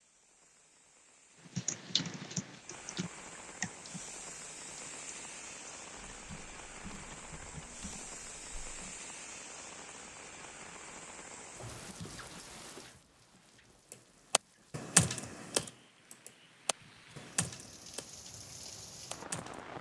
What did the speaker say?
(no speech)